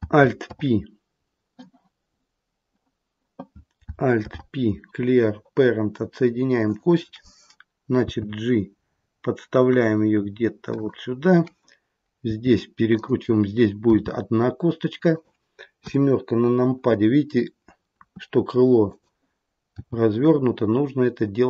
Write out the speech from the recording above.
Alt-P, clear parent, отсоединяем кость, значит G, подставляем ее где-то вот сюда, здесь перекрутим, здесь будет одна косточка, семерка на нампаде, видите, что крыло развернуто, нужно это делать.